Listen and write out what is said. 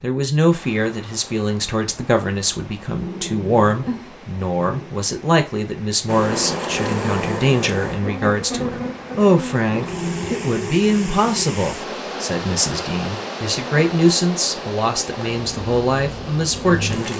There was no fear that his feelings towards the governess would become too warm, nor was it likely that Miss Morris should encounter danger in regards to him. "Oh, Frank, it would be impossible," said Mrs. Dean. "He's a great nuisance, a loss that maims the whole life, a misfortune to